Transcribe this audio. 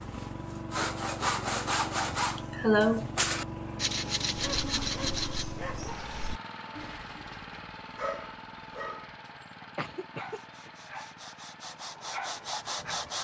Hello.